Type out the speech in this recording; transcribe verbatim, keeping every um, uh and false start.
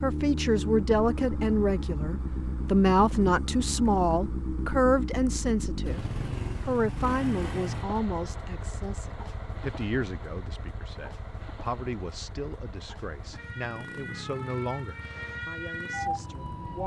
Her features were delicate and regular, the mouth not too small, curved and sensitive. Her refinement was almost excessive. Fifty years ago, the speaker said, poverty was still a disgrace. Now it was so no longer. My youngest sister